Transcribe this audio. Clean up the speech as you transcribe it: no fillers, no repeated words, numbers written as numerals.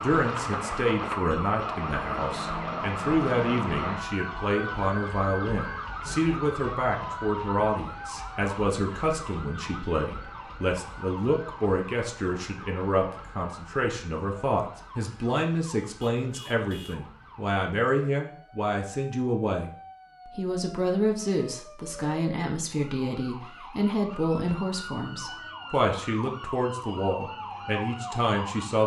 Durrance had stayed for a night in the house, and through that evening she had played upon her violin, seated with her back toward her audience, as was her custom when she played, lest a look or a gesture should interrupt the concentration of her thoughts. His blindness explains everything. Why I marry him, why I send you away. He was a brother of Zeus, the sky and atmosphere deity, and had bull and horse forms. Twice she looked towards the wall, and each time she saw